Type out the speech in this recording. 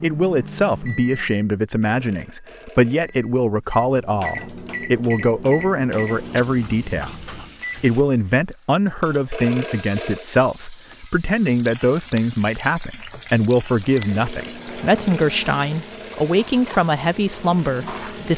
It will itself be ashamed of its imaginings, but yet it will recall it all. It will go over and over every detail. It will invent unheard of things against itself, pretending that those things might happen, and will forgive nothing. Metzengerstein, awaking from a heavy slumber,